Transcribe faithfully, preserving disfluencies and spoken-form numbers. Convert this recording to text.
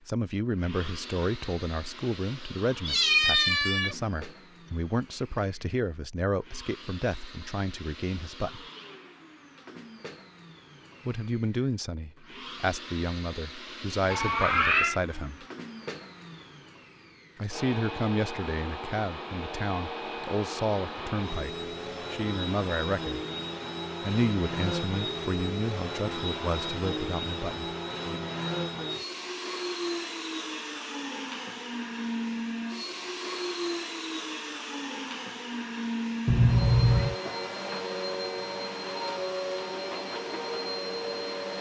Some of you remember his story told in our schoolroom to the regiment, passing through in the summer, and we weren't surprised to hear of his narrow escape from death from trying to regain his button. "What have you been doing, Sonny?" asked the young mother, whose eyes had brightened at the sight of him. "I seed her come yesterday in a cab from the town to Old Saul at the turnpike. She and her mother, I reckon. I knew you would answer me, for you knew how dreadful it was to live without my button."